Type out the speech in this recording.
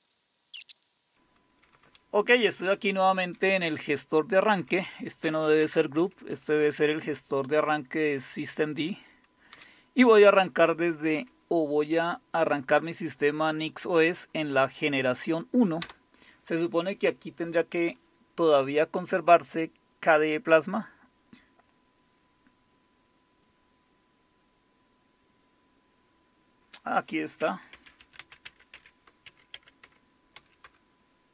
Ok, estoy aquí nuevamente en el gestor de arranque. Este no debe ser Group, este debe ser el gestor de arranque de systemd. Y voy a arrancar voy a arrancar mi sistema NixOS en la generación 1. Se supone que aquí tendría que todavía conservarse KDE Plasma. Aquí está.